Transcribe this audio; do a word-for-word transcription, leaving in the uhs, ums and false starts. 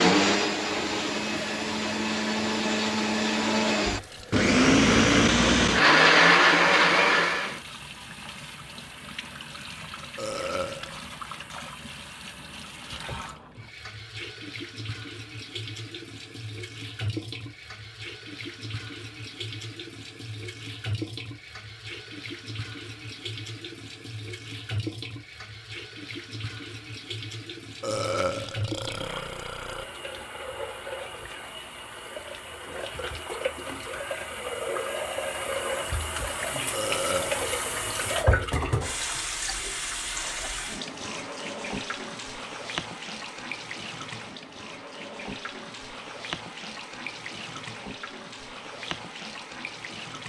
(no speech)